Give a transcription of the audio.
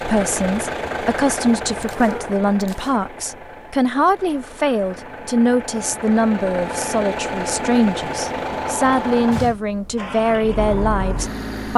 Persons accustomed to frequent the London parks can hardly have failed to notice the number of solitary strangers, sadly endeavouring to vary their lives